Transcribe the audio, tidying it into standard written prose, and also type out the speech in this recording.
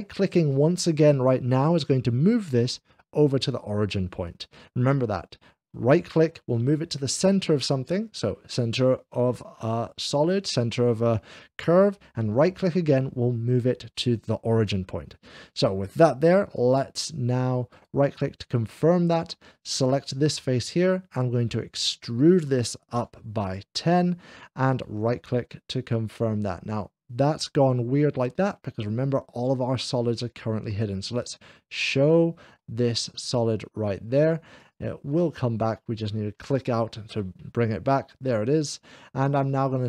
Clicking once again right now is going to move this over to the origin point. Remember that. Right click will move it to the center of something. So center of a solid, center of a curve, and right click again will move it to the origin point. So with that there, let's now right click to confirm that, select this face here. I'm going to extrude this up by 10 and right click to confirm that. Now that's gone weird like that because remember all of our solids are currently hidden. So let's show this solid right there. It will come back. We just need to click out to bring it back. There it is. And I'm now going to